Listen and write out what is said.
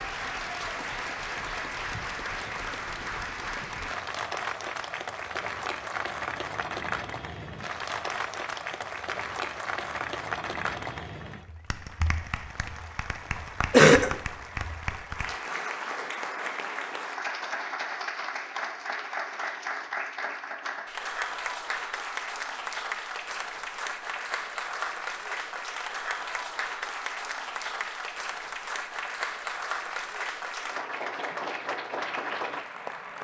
(no speech)